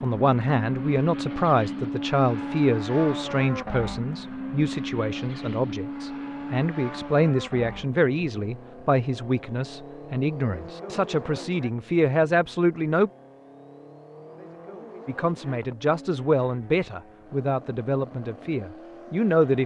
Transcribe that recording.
On the one hand, we are not surprised that the child fears all strange persons, new situations and objects, and we explain this reaction very easily by his weakness and ignorance. Such a proceeding, fear has absolutely no be consummated just as well and better without the development of fear. You know that if